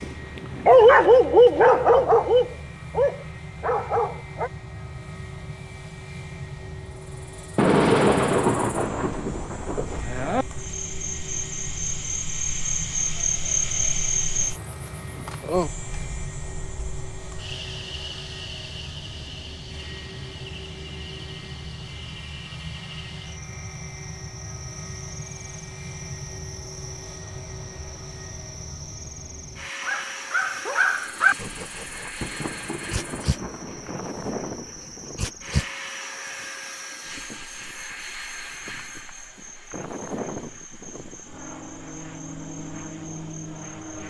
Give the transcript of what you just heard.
Oh.